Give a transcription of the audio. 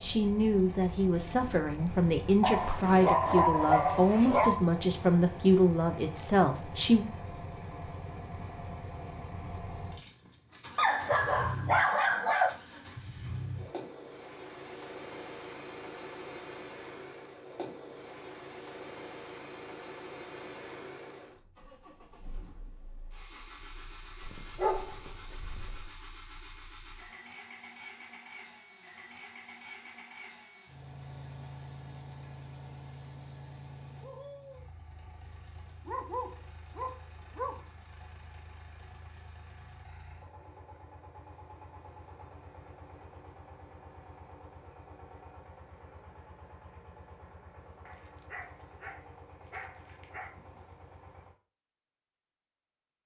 She knew that he was suffering from the injured pride of feudal love almost as much as from the feudal love itself.